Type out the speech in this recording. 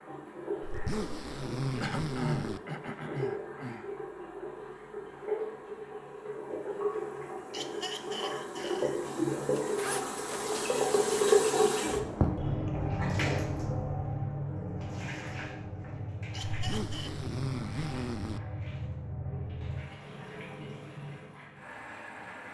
(no speech)